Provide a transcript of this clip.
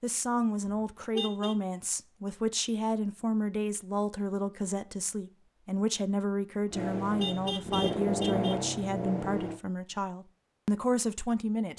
This song was an old cradle romance with which she had in former days lulled her little Cosette to sleep, and which had never recurred to her mind in all the 5 years during which she had been parted from her child. In the course of 20 minutes